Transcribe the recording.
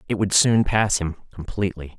it would soon pass him completely.